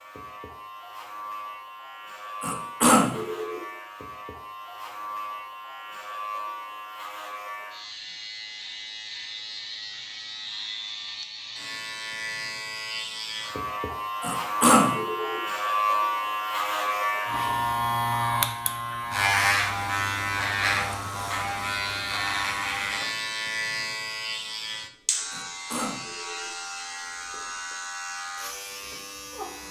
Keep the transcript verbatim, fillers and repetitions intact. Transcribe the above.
(no speech)